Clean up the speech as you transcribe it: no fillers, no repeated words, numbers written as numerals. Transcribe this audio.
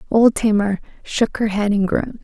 Old Tamar shook her head and groaned.